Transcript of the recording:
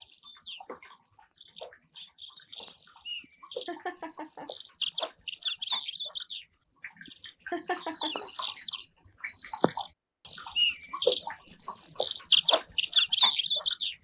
(no speech)